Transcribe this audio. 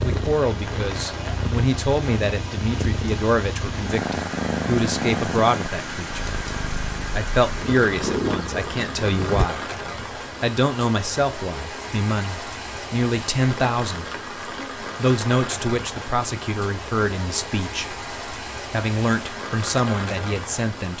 We quarreled because when he told me that if Dmitri Fyodorovich were convicted, he would escape abroad with that creature. I felt furious at once. I can't tell you why. I don't know myself why. The money. Nearly 10,000. Those notes to which the prosecutor referred in his speech. Having learnt from someone that he had sent them